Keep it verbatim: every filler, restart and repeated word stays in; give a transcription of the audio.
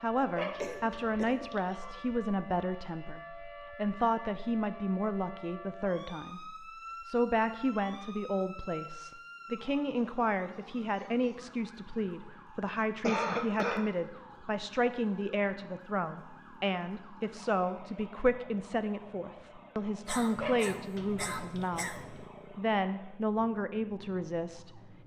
However, after a night's rest, he was in a better temper, and thought that he might be more lucky the third time. So back he went to the old place. The king inquired if he had any excuse to plead for the high treason he had committed by striking the heir to the throne, and, if so, to be quick in setting it forth, till his tongue clave to the roof of his mouth. Then, no longer able to resist,